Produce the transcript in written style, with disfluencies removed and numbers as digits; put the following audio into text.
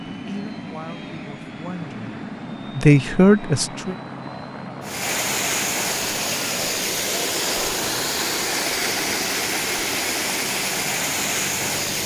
Even while he was wondering, they heard a strange